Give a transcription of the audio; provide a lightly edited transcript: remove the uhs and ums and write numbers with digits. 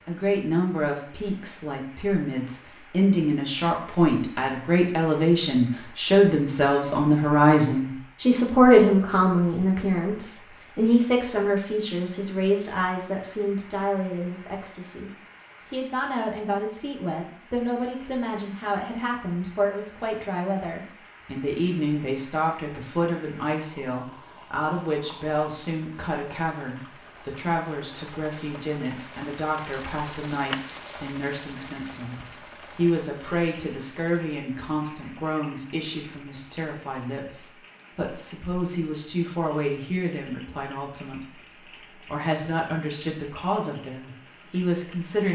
A great number of peaks like pyramids, ending in a sharp point at a great elevation, showed themselves on the horizon. She supported him calmly in appearance, and he fixed on her features his raised eyes that seemed dilated with ecstasy. He had gone out and got his feet wet, though nobody could imagine how it had happened, for it was quite dry weather. In the evening they stopped at the foot of an ice hill, out of which Belle soon cut a cavern. The travelers took refuge in it, and the doctor passed the night in nursing Simpson. He was a prey to the scurvy, and constant groans issued from his terrified lips. "But suppose he was too far away to hear them," replied Altamont, "or has not understood the cause of them. He was considering